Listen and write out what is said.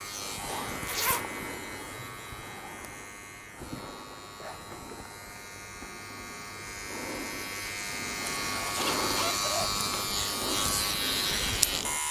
(no speech)